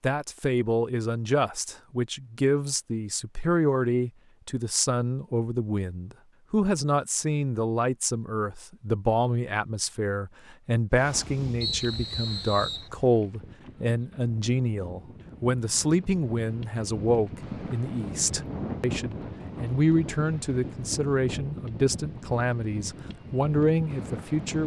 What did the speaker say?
that fable is unjust, which gives the superiority to the sun over the wind. Who has not seen the lightsome earth, the balmy atmosphere, and basking nature become dark, cold, and ungenial when the sleeping wind has awoke in the east? And we return to the consideration of distant calamities, wondering if the future